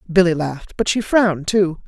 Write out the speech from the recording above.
Billy laughed, but she frowned, too.